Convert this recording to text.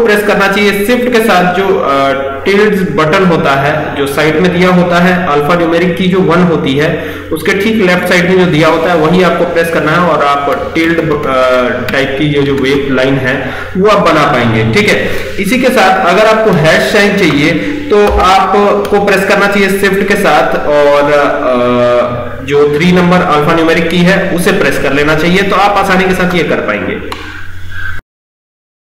Press करना चाहिए shift के साथ जो टिल्ड बटन होता है जो साइड में दिया होता है, अल्फा न्यूमेरिक की जो 1 होती है उसके ठीक लेफ्ट साइड में जो दिया होता है वही आपको प्रेस करना है और आप टिल्ड टाइप की जो वेव लाइन है वो आप बना पाएंगे। ठीक है, इसी के साथ अगर आपको हैश साइन चाहिए तो आपको प्रेस करना चाहिए शिफ्ट के साथ और जो 3 नंबर अल्फा न्यूमेरिक की है उसे प्रेस कर लेना चाहिए, तो आप आसानी के साथ ये कर पाएंगे।